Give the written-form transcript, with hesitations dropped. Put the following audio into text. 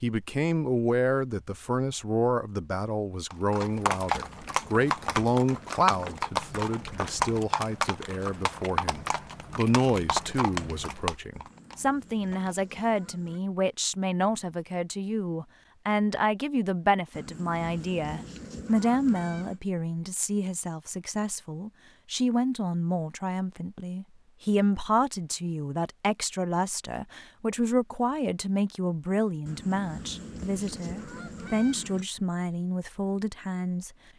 He became aware that the furnace roar of the battle was growing louder. Great blown clouds had floated to the still heights of air before him. The noise, too, was approaching. Something has occurred to me which may not have occurred to you, and I give you the benefit of my idea. Madame Mel appearing to see herself successful, she went on more triumphantly. He imparted to you that extra luster which was required to make you a brilliant match. The visitor then stood smiling with folded hands.